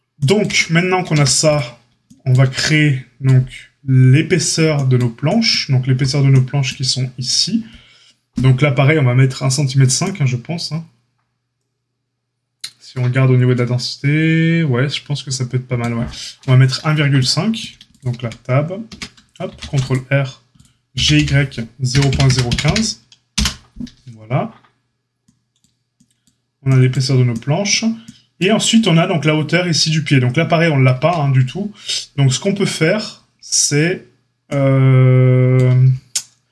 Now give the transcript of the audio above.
Donc, maintenant qu'on a ça, on va créer donc l'épaisseur de nos planches. Donc, l'épaisseur de nos planches qui sont ici. Donc là, pareil, on va mettre 1,5 cm, je pense. Hein. Si on regarde au niveau de la densité, ouais, je pense que ça peut être pas mal, ouais. On va mettre 1,5. Donc la tab. Hop, CTRL R, GY 0.015. Voilà. On a l'épaisseur de nos planches. Et ensuite, on a donc la hauteur ici du pied. Donc là, pareil, on ne l'a pas hein, du tout. Donc ce qu'on peut faire, c'est...